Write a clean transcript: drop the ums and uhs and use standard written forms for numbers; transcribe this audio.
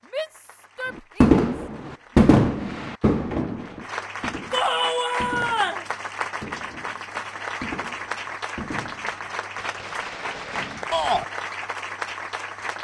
Mr. Peace! Forward! Oh!